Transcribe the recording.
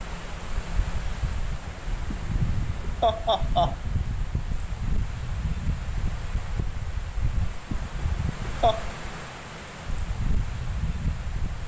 (no speech)